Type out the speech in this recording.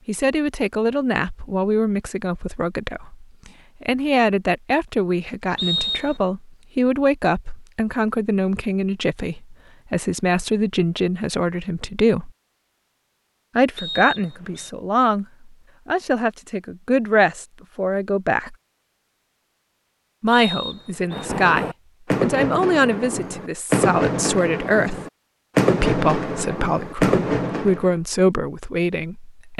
He said he would take a little nap while we were mixing up with Rogado. And he added that after we had gotten into trouble, he would wake up and conquer the Gnome King in a jiffy, as his master the Jinjin has ordered him to do. I'd forgotten it could be so long. I shall have to take a good rest before I go back. My home is in the sky, and I'm only on a visit to this solid, sordid earth. People, said Polychrome, who had grown sober with waiting,